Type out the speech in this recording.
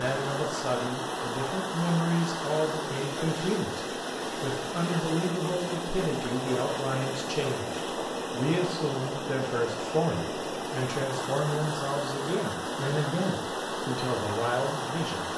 And all of a sudden, the different memories all became confused. With unbelievable rapidity, the outlines changed, reassumed their first form, and transformed themselves again and again until the wild vision